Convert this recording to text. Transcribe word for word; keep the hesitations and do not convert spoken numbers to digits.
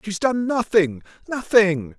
He's done nothing! Nothing!